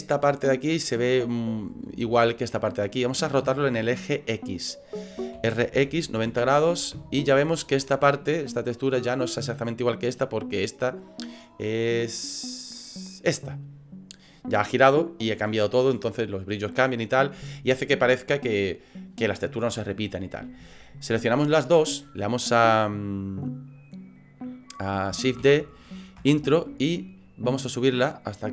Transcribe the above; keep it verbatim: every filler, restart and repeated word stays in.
esta parte de aquí se ve mmm, igual que esta parte de aquí. Vamos a rotarlo en el eje X. R X, noventa grados. Y ya vemos que esta parte, esta textura ya no es exactamente igual que esta, porque esta es esta. Ya ha girado y ha cambiado todo, entonces los brillos cambian y tal, y hace que parezca que, que las texturas no se repitan y tal. Seleccionamos las dos, le damos a, a Shift D, Intro, y vamos a subirla hasta